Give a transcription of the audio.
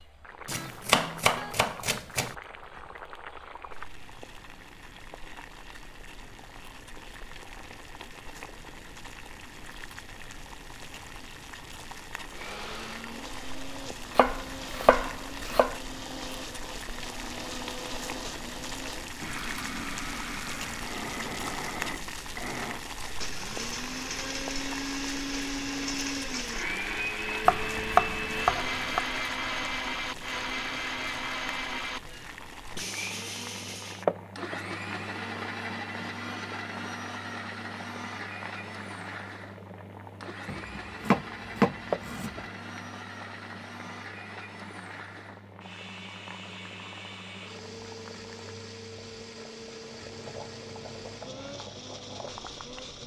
(no speech)